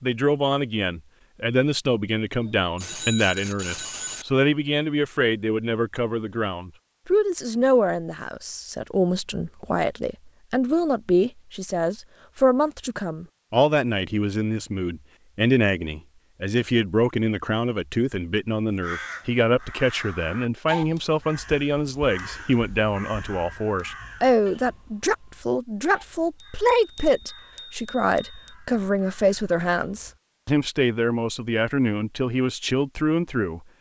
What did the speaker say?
They drove on again, and then the snow began to come down, and that in earnest, so that he began to be afraid they would never cover the ground. "Prudence is nowhere in the house," said Ormiston, quietly, "and will not be, she says, for a month to come." All that night he was in this mood, and in agony, as if he had broken in the crown of a tooth and bitten on the nerve. He got up to catch her then, and finding himself unsteady on his legs, he went down onto all fours. "Oh, that dreadful, dreadful plague pit!" she cried, covering her face with her hands. Let him stay there most of the afternoon, till he was chilled through and through,